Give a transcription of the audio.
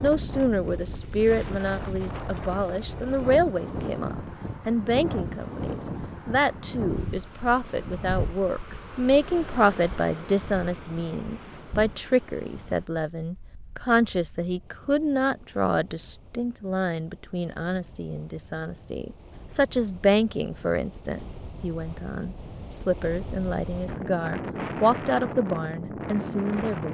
No sooner were the spirit monopolies abolished than the railways came up, and banking companies. That, too, is profit without work. Making profit by dishonest means, by trickery, said Levin, conscious that he could not draw a distinct line between honesty and dishonesty. Such as banking, for instance, he went on. Slippers and lighting a cigar, walked out of the barn, and soon their